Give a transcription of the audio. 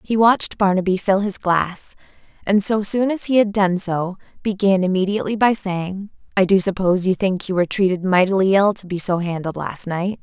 He watched Barnaby fill his glass, and so soon as he had done so, began immediately by saying, "I do suppose you think you were treated mightily ill to be so handled last night?"